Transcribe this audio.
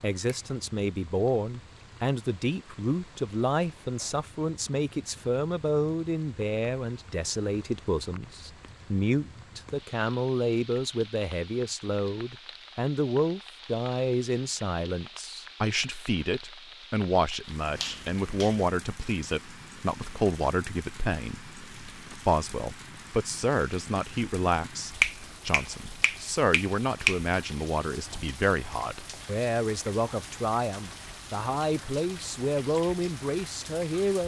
Existence may be born, and the deep root of life and sufferance make its firm abode in bare and desolated bosoms. Mute the camel labours with the heaviest load, and the wolf dies in silence. I should feed it, and wash it much, and with warm water to please it, not with cold water to give it pain. Boswell. But, sir, does not heat relax? Johnson. Sir, you are not to imagine the water is to be very hot. Where is the Rock of Triumph, the high place where Rome embraced her hero?